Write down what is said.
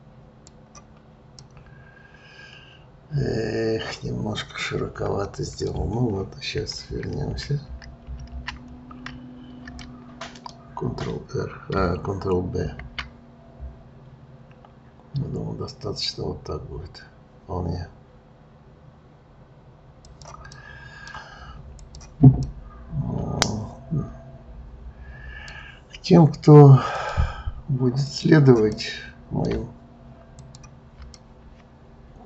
Эх, немножко широковато сделал. Ну вот, сейчас вернемся. Ctrl-R, Ctrl-B. Я думаю, достаточно вот так будет. Вполне. К тем, кто будет следовать моим